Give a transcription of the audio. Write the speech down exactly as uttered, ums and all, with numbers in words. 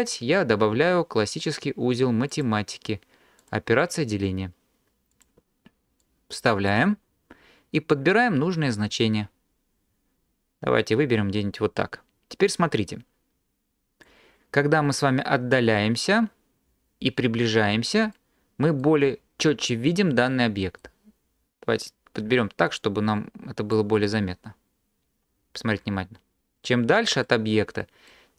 я добавляю классический узел математики. Операция деления. Вставляем и подбираем нужное значение. Давайте выберем где-нибудь вот так. Теперь смотрите. Когда мы с вами отдаляемся и приближаемся, мы более четче видим данный объект. Давайте подберем так, чтобы нам это было более заметно. Посмотрите внимательно. Чем дальше от объекта,